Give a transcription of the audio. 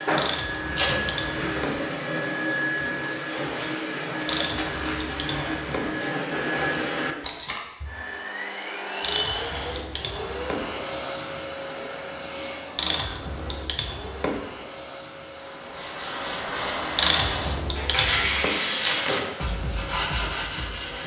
(no speech)